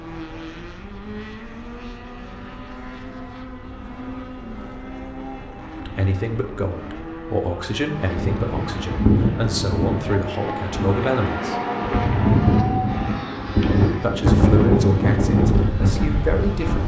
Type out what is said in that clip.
Anything but gold, or oxygen, anything but oxygen, and so on through the whole catalogue of elements. Such as fluids or gases assume very different